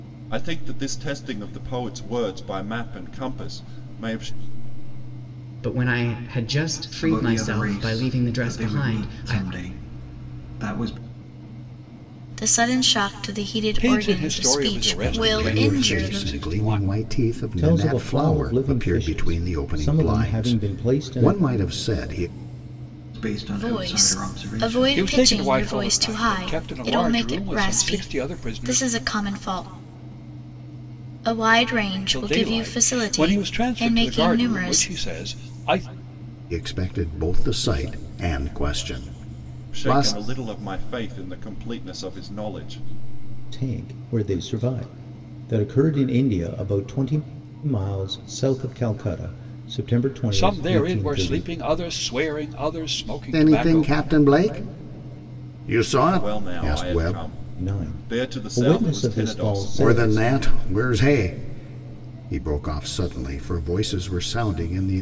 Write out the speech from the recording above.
I think that this testing of the poet's words by map and compass may have... But when I had just freed myself by leaving the dress behind, The sudden shock to the heated organs of speech will injure them. Long white teeth of that flower appeared between the opening blinds. One might have said he... Voice. Avoid pitching your voice too high. It'll make it raspy. This is a common fault. A wide range will give you facility in making numerous... He expected both the sight and question. Shaken a little of my faith in the completeness of his knowledge. Tank, where they survived, that occurred in India about 20 miles south of Calcutta, September 20th. Some therein were sleeping, others swearing, others smoking tobacco. Anything, Captain Blake? You saw it? Well, now asked Webb. 9. There to the south was Tenedos. More than that, where's Hay? He broke off suddenly, for voices were sounding in the